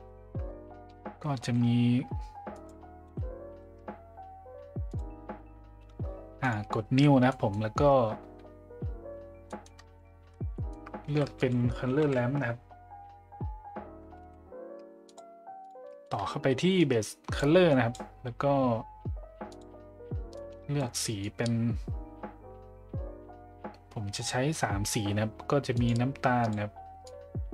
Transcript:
ก็จะมีกดนิ้วนะผมแล้วก็เลือกเป็น Color Lamp นะครับต่อเข้าไปที่ Base Color นะครับแล้วก็เลือกสีเป็นผมจะใช้3สีนะครับก็จะมีน้ำตาลนะครับ